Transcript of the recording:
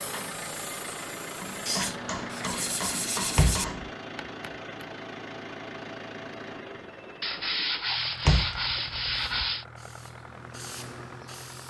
(no speech)